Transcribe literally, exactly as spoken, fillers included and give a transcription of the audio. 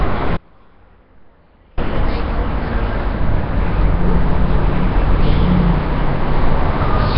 (no speech)